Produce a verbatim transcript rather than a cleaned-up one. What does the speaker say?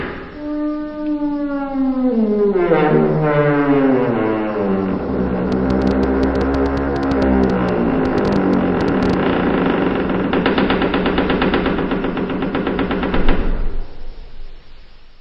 (no speech)